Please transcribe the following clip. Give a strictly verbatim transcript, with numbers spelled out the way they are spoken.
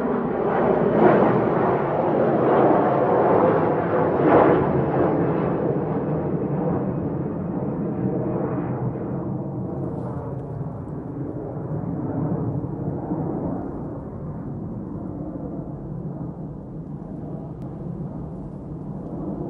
(no speech)